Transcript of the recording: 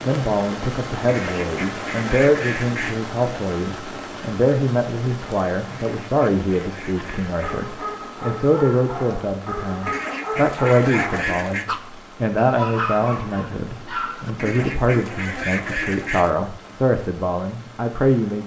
Then Balin took up the head of the lady, and bare it with him to his hostelry, and there he met with his squire, that was sorry he had displeased King Arthur. And so they rode forth out of the town. That shall I do, said Balin, and that I will vow unto knighthood. And so he departed from this knight with great sorrow. Sir, said Balin, I pray you make